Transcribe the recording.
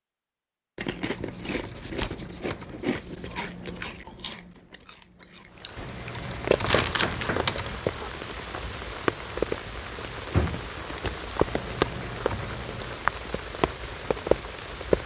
(no speech)